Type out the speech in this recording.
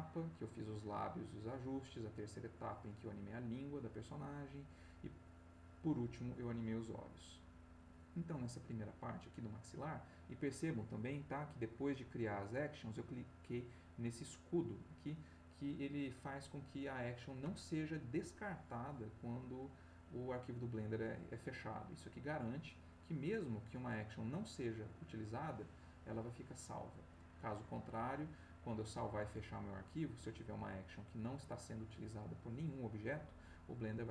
etapa, que eu fiz os lábios e os ajustes, a terceira etapa em que eu animei a língua da personagem e, por último, eu animei os olhos. Então, nessa primeira parte aqui do maxilar, e percebam também, tá, que depois de criar as actions, eu cliquei nesse escudo aqui, que ele faz com que a action não seja descartada quando o arquivo do Blender é fechado. Isso aqui garante que mesmo que uma action não seja utilizada, ela vai ficar salva. Caso contrário, quando eu salvar e fechar meu arquivo, se eu tiver uma action que não está sendo utilizada por nenhum objeto, o Blender vai